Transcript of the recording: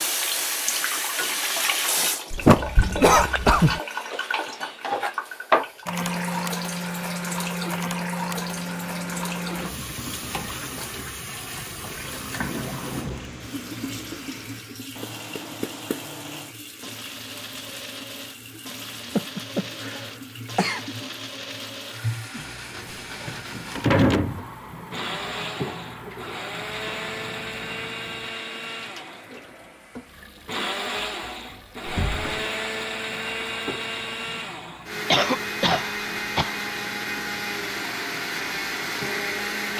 (no speech)